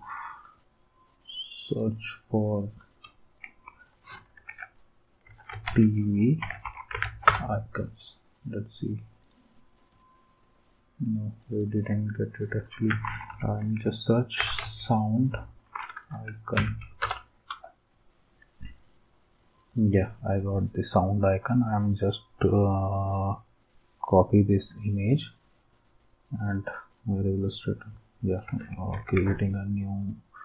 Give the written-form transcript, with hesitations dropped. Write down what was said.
search for TV icons. Let's see. No, we didn't get it actually. Just search sound icon. Yeah, I got the sound icon. I'm just copy this image and we'll illustrate. Yeah, creating a new